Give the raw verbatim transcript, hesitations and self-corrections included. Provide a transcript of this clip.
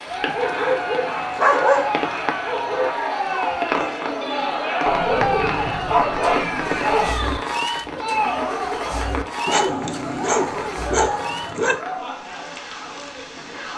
(no speech)